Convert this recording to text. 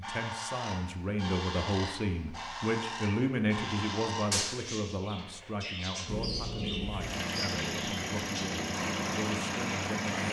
Tense silence reigned over the whole scene, which, illuminated as it was by the flicker of the lamps striking out broad patterns of light and shadow upon the rocky walls, was a strange